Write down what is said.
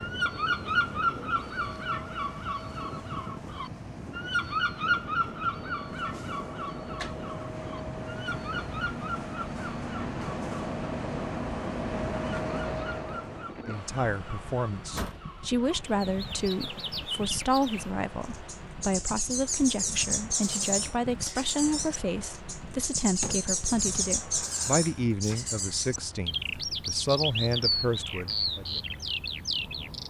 The entire performance. She wished rather to forestall his arrival by a process of conjecture, and to judge by the expression of her face, this attempt gave her plenty to do. By the evening of the 16th, the subtle hand of Hurstwood had